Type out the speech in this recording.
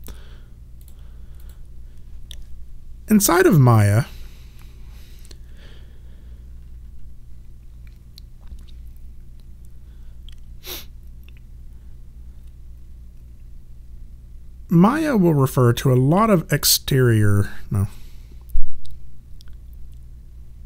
Inside of Maya, Maya will refer to a lot of exterior,